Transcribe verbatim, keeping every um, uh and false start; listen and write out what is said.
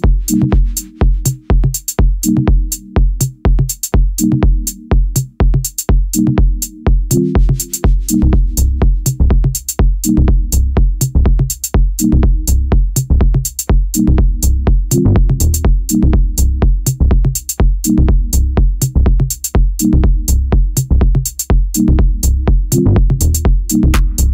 (no speech)